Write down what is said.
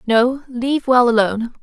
No, leave well alone.